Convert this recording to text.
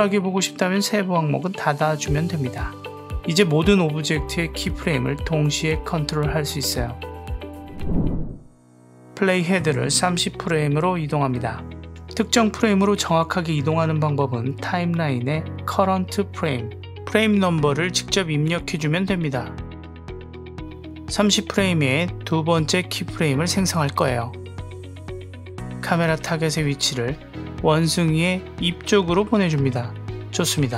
하게 보고 싶다면 세부 항목은 닫아주면 됩니다. 이제 모든 오브젝트의 키프레임을 동시에 컨트롤할 수 있어요. 플레이 헤드를 30프레임으로 이동합니다. 특정 프레임으로 정확하게 이동하는 방법은 타임라인의 커런트 프레임 넘버를 직접 입력해주면 됩니다. 30프레임에 두 번째 키프레임을 생성할 거예요. 카메라 타겟의 위치를 원숭이의 입 쪽으로 보내줍니다. 좋습니다.